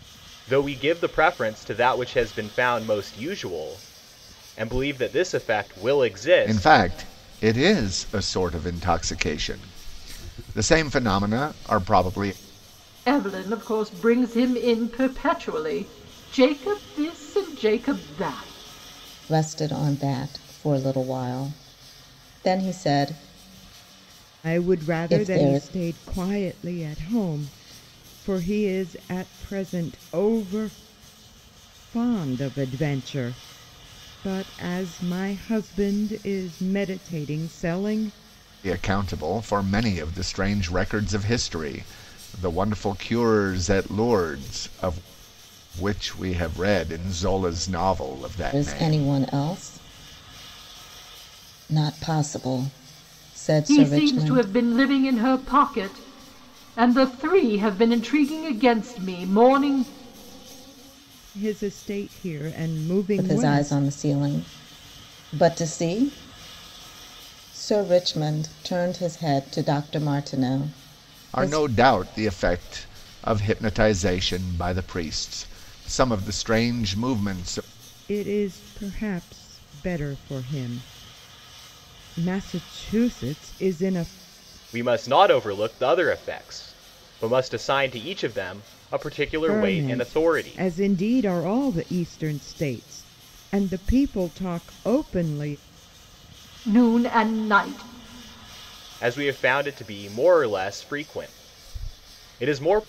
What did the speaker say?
though we give the preference to that which has been found most usual, and believe that this effect will exist. In fact, it is a sort of intoxication. The same phenomena are probably... Evelyn, of course, brings him in perpetually. Jacob this and Jacob that. Rested on that for a little while. Then he said, I would rather that he stayed quietly at home, for he is at present over fond of adventure. But as my husband is meditating selling... accountable for many of the strange records of history, the wonderful cures at Lourdes, of which we have read in Zola's novel of that name. Is anyone else? Not possible, said Sir Richmond. He seems to have been living in her pocket, and the three have been intriguing against me, mourning his estate here and moving with his eyes on the ceiling. But to see? Sir Richmond turned his head to Dr. Martineau. Are no doubt the effect of hypnotization by the priests. Some of the strange movements... It is perhaps better for him. Massachusetts is in a... We must not overlook the other effects, but must assign to each of them a particular weight and authority. As indeed are all the eastern states, and the people talk openly. Noon and night. As we have found it to be more or less frequent. It is more...